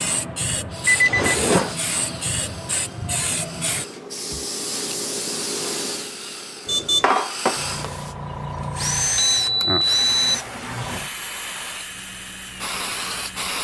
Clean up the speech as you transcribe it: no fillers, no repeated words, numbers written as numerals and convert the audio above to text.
(no speech)